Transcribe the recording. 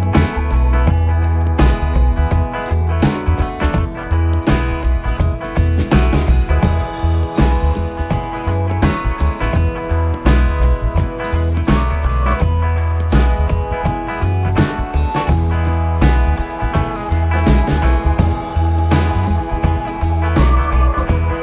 (no speech)